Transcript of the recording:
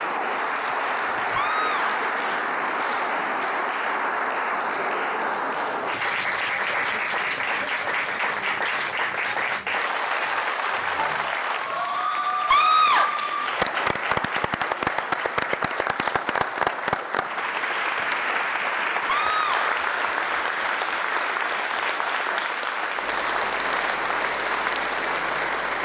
(no speech)